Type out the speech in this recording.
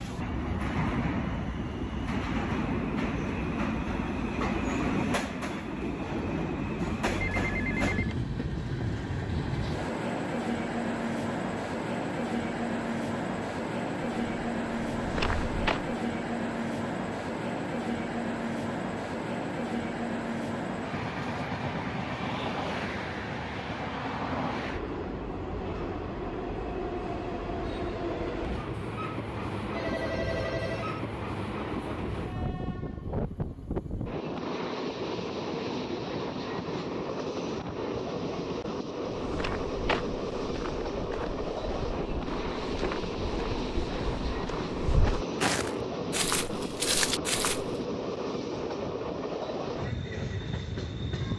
(no speech)